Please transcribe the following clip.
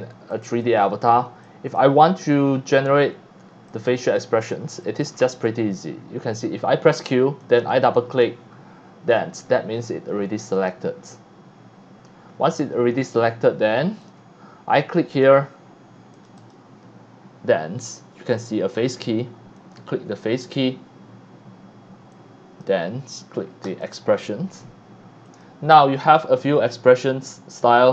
a 3D avatar. If I want to generate the facial expressions, it is just pretty easy. You can see if I press Q, then I double click, then that means it already selected. Once it already selected, then I click here, then you can see a face key. Click the face key, then click the expressions. Now you have a few expressions style